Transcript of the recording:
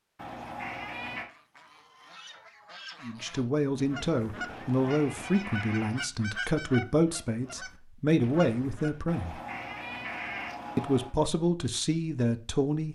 To whales in tow, and although frequently lanced and cut with boat spades, made away with their prey. It was possible to see their tawny,